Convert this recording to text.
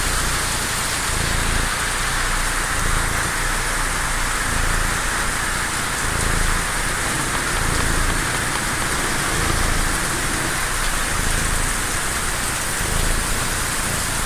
(no speech)